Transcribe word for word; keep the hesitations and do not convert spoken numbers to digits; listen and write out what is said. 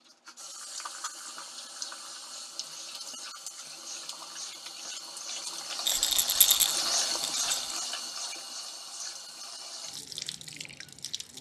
(no speech)